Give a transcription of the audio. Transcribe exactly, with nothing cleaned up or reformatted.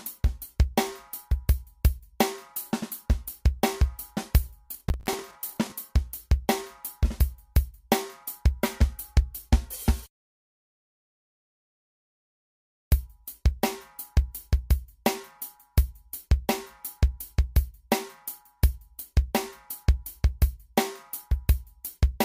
(no speech)